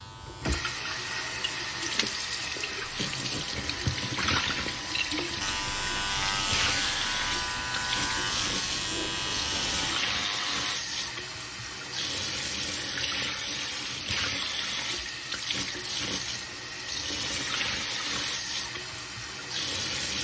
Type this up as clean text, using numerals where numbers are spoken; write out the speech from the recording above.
(no speech)